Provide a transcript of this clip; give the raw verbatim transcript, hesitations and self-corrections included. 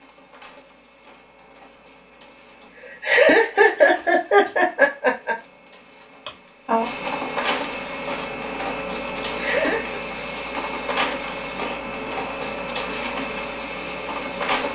Ja.